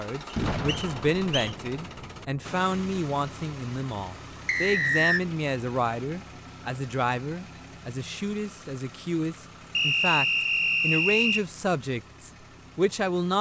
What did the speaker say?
which has been invented, and found me wanting in them all. They examined me as a rider, as a driver, as a shootist, as a cueist, in fact, in a range of subjects which I will not